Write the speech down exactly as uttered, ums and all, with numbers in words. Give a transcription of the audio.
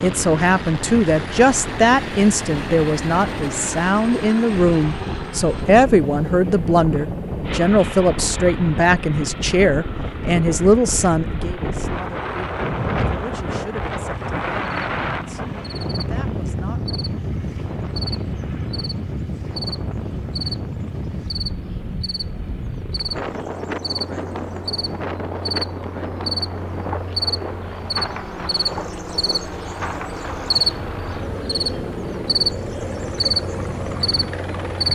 It so happened, too, that just that instant there was not a sound in the room, so everyone heard the blunder. General Phillips straightened back in his chair, and his little son gave a smothered giggle, which he should have accepted. That was not...